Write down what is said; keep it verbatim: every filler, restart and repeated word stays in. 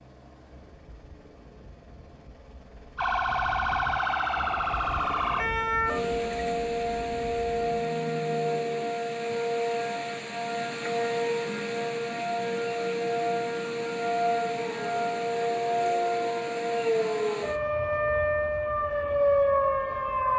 (no speech)